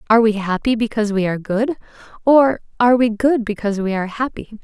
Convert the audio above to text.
Are we happy because we are good? Or are we good because we are happy?